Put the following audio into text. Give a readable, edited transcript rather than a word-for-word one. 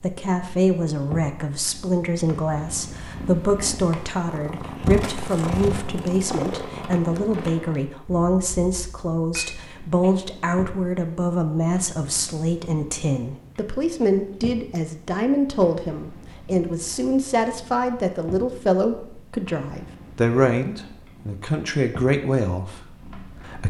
The cafe was a wreck of splinters and glass. The bookstore tottered, ripped from roof to basement, and the little bakery, long since closed, bulged outward above a mass of slate and tin. The policeman did as Diamond told him, and was soon satisfied that the little fellow could drive. They reigned in a country a great way off, a